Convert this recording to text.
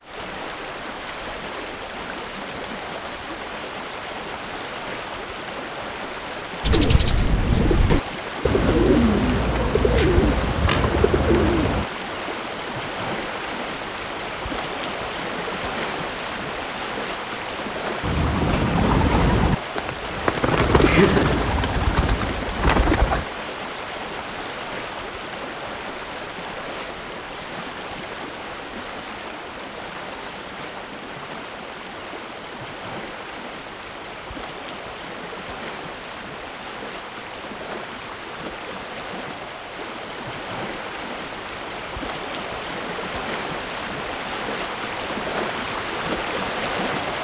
(no speech)